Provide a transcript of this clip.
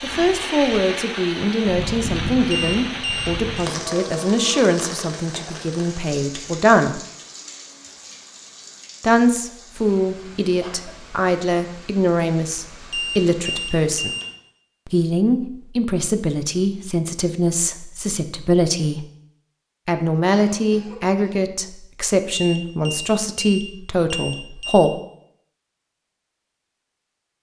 The first 4 words agree in denoting something given or deposited as an assurance of something to be given, paid, or done. Dunce, fool, idiot, idler, ignoramus, illiterate person. Feeling, impressibility, sensitiveness, susceptibility. Abnormality, aggregate, exception, monstrosity, total, whole.